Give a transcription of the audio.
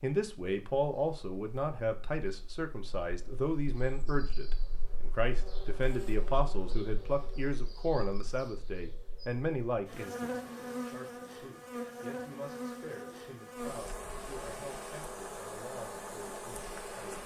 In this way Paul also would not have Titus circumcised, though these men urged it. And Christ defended the apostles who had plucked ears of corn on the Sabbath day, and many like instances of sharp food. Yet you must spare timid crowds who are held captive by the law.